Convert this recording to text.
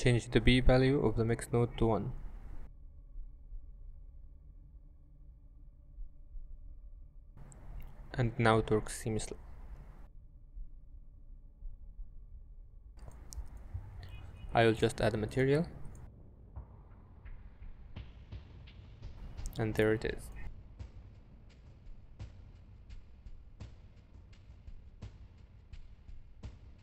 Change the B value of the mix node to 1. And now it works seamlessly. I will just add a material. And there it is.